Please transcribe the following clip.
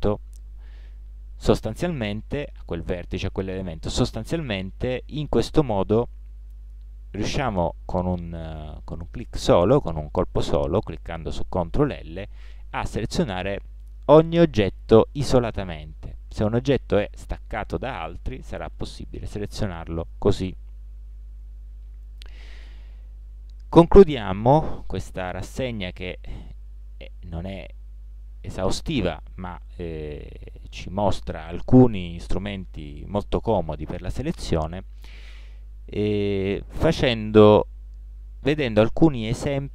quell'elemento sostanzialmente, a quel vertice, a quell'elemento, sostanzialmente in questo modo riusciamo con un clic solo, con un colpo solo, cliccando su CTRL L, a selezionare ogni oggetto isolatamente. Se un oggetto è staccato da altri, sarà possibile selezionarlo così. Concludiamo questa rassegna che non è esaustiva, ma ci mostra alcuni strumenti molto comodi per la selezione, vedendo alcuni esempi